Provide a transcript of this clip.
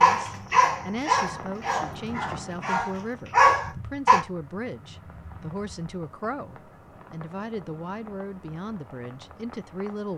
and as she spoke, she changed herself into a river, the prince into a bridge, the horse into a crow, and divided the wide road beyond the bridge into 3 little